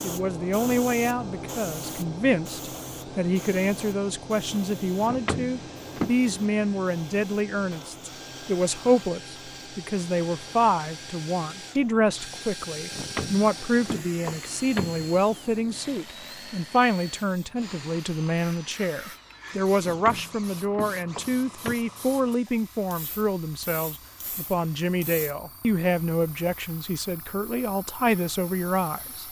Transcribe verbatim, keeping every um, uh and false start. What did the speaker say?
It was the only way out because, convinced that he could answer those questions if he wanted to, these men were in deadly earnest. It was hopeless because they were five to one. He dressed quickly in what proved to be an exceedingly well-fitting suit, and finally turned tentatively to the man in the chair. There was a rush from the door, and two, three, four leaping forms hurled themselves upon Jimmie Dale. "You have no objections," he said curtly. "I'll tie this over your eyes."